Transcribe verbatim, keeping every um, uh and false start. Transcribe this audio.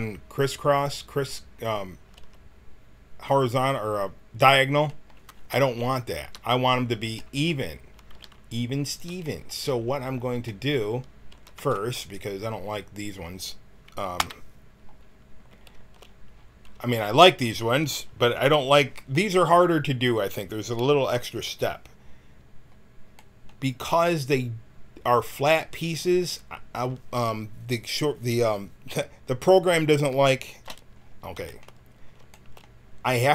crisscross, criss, um, horizontal or a diagonal. I don't want that. I want them to be even, even Steven. So what I'm going to do first, because I don't like these ones. Um, I mean, I like these ones, but I don't like, these are harder to do, I think. There's a little extra step. Because they are flat pieces, I, um, the short, the, um, the program doesn't like, okay, I have